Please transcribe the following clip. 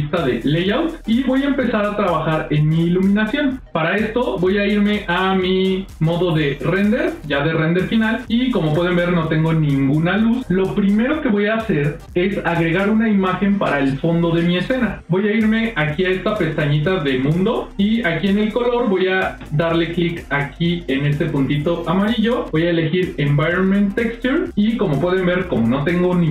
de layout y voy a empezar a trabajar en mi iluminación. Para esto voy a irme a mi modo de render, ya de render final, y como pueden ver no tengo ninguna luz. Lo primero que voy a hacer es agregar una imagen para el fondo de mi escena. Voy a irme aquí a esta pestañita de mundo y aquí en el color voy a darle clic aquí en este puntito amarillo, voy a elegir Environment Texture y como pueden ver, como no tengo ni